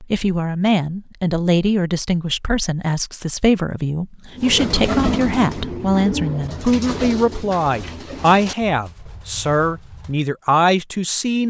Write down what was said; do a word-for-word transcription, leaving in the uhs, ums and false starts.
If you are a man, and a lady or distinguished person asks this favor of you, you should take off your hat while answering them. Prudently replied, I have, sir, neither eyes to see